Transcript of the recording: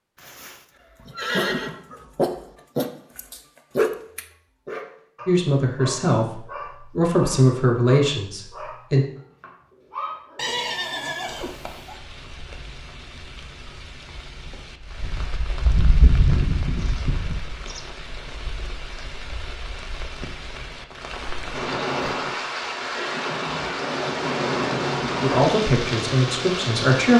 Here's Mother herself, or from some of her relations, and all the pictures and descriptions are true.